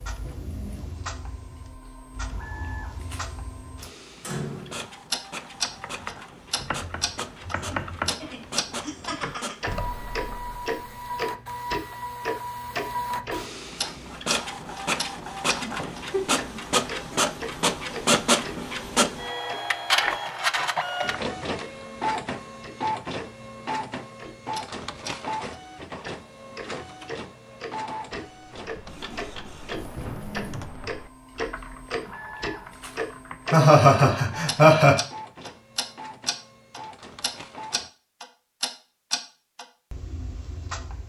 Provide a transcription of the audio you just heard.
(no speech)